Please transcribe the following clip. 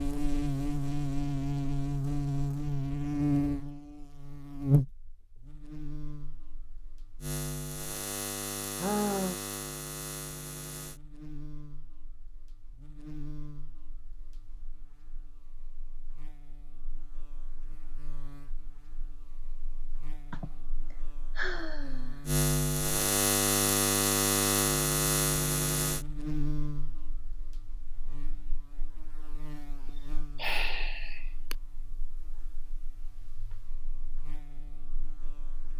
(no speech)